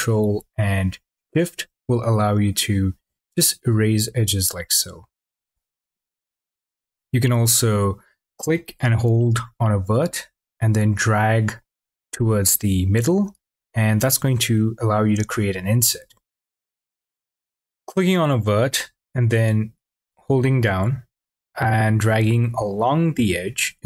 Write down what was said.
Ctrl and Shift will allow you to just erase edges like so. You can also click and hold on a vert and then drag towards the middle, and that's going to allow you to create an inset. Clicking on a vert and then holding down and dragging along the edge